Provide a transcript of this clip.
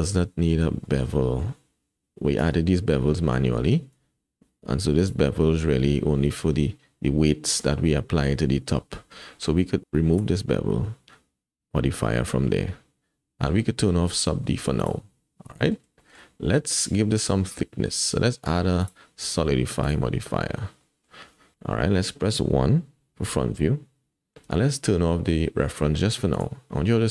does not need a bevel. We added these bevels manually, and so this bevel is really only for the weights that we apply to the top. So we could remove this bevel modifier from there, and we could turn off sub D for now. All right, let's give this some thickness. So let's add a solidify modifier. All right, let's press 1 for front view, and let's turn off the reference just for now. I want you to